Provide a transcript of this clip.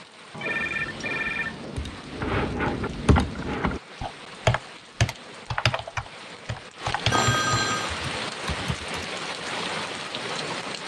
(no speech)